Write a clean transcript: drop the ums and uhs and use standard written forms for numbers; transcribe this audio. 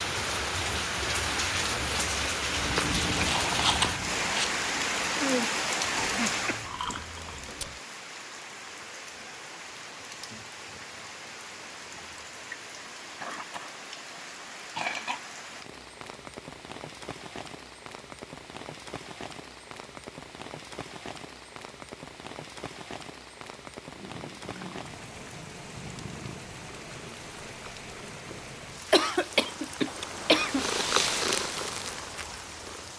(no speech)